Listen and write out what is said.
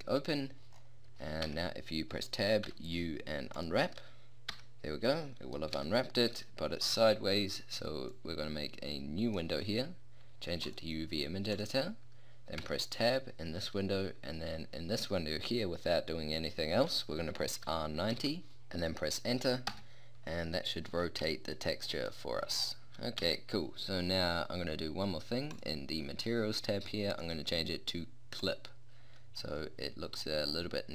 open, and now if you press tab U and unwrap, there we go, it will have unwrapped it, but it's sideways, so we're going to make a new window here, change it to UV image editor, then press tab in this window, and then in this window here, without doing anything else, we're going to press R90 and then press enter, and that should rotate the texture for us. Okay, cool. So now I'm going to do one more thing. In the materials tab here, I'm going to change it to clip, so it looks a little bit